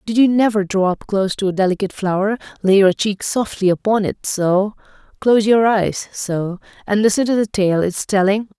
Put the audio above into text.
Did you never draw up close to a delicate flower, lay your cheek softly upon it, so? Close your eyes, so, and listen to the tale it's telling